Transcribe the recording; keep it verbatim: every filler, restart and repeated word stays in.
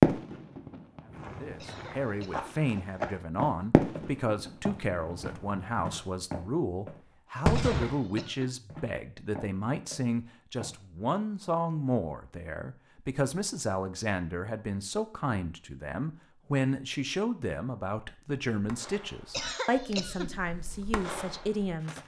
After this, Harry would fain have driven on, because two carols at one house was the rule. How the little witches begged that they might sing just one song more there, because Missus Alexander had been so kind to them when she showed them about the German stitches. Liking sometimes to use such idioms